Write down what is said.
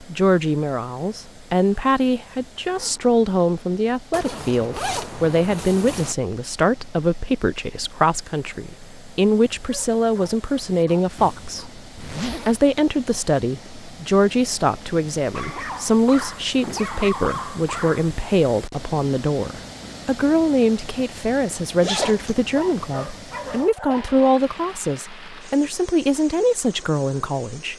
Georgie Morales and Patty had just strolled home from the athletic field, where they had been witnessing the start of a paper chase cross-country, in which Priscilla was impersonating a fox. As they entered the study, Georgie stopped to examine some loose sheets of paper which were impaled upon the door. "A girl named Kate Ferris has registered for the German club, and we've gone through all the classes, and there simply isn't any such girl in college.